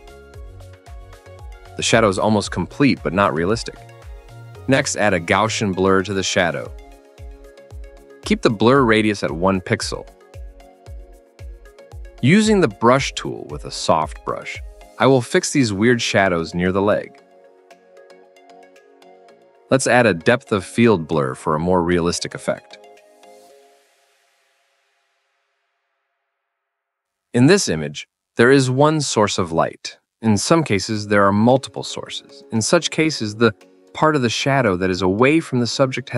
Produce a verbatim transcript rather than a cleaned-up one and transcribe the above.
The shadow is almost complete but not realistic. Next, add a Gaussian blur to the shadow. Keep the blur radius at one pixel. Using the brush tool with a soft brush, I will fix these weird shadows near the leg. Let's add a depth of field blur for a more realistic effect. In this image, there is one source of light. In some cases, there are multiple sources. In such cases, the part of the shadow that is away from the subject has